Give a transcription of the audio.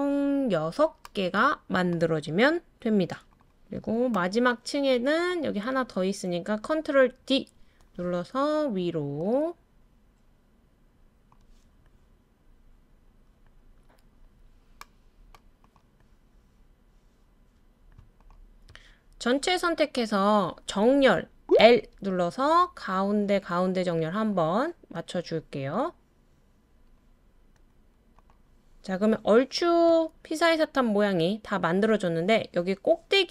총 6개가 만들어지면 됩니다. 그리고 마지막 층에는 여기 하나 더 있으니까 컨트롤 D 눌러서 위로 전체 선택해서 정렬 L 눌러서 가운데 정렬 한번 맞춰줄게요. 자, 그러면 얼추 피사의 사탑 모양이 다 만들어졌는데 여기 꼭대기